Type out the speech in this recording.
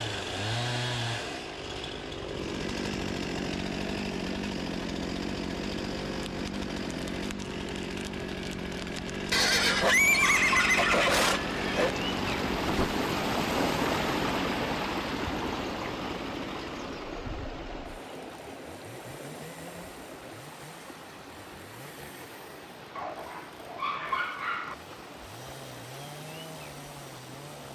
(no speech)